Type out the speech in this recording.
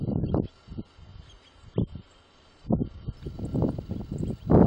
(no speech)